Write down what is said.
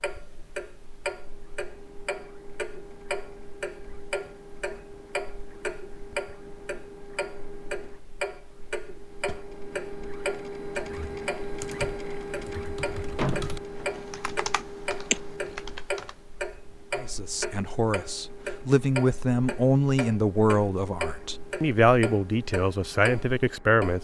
Isis and Horus, living with them only in the world of art. Many valuable details of scientific experiments